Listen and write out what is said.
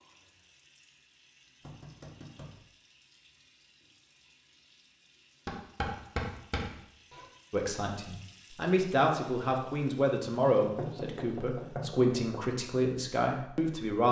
Exciting. I misdoubt if we'll have Queen's weather tomorrow, said Cooper, squinting critically at the sky. Proved to be rather